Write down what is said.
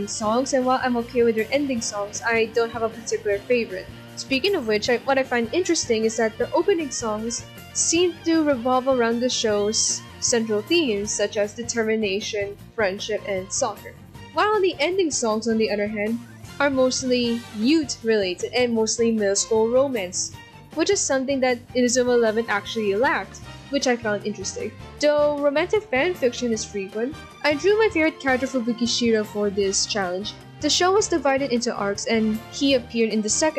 songs, and while I'm okay with their ending songs, I don't have a particular favorite. Speaking of which, what I find interesting is that the opening songs seem to revolve around the show's central themes such as determination, friendship, and soccer. While the ending songs, on the other hand, are mostly youth-related and mostly middle school romance, which is something that Inazuma 11 actually lacked, which I found interesting. Though romantic fanfiction is frequent, I drew my favorite character Fubuki Shiro for this challenge. The show was divided into arcs, and he appeared in the second